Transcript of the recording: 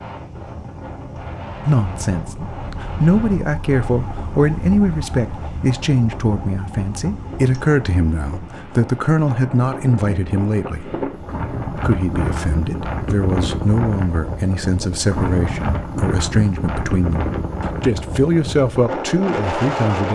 Nonsense. Nobody I care for or in any way respect is changed toward me, I fancy. It occurred to him now that the Colonel had not invited him lately. Could he be offended? There was no longer any sense of separation or estrangement between them. Just fill yourself up 2 or 3 times a day.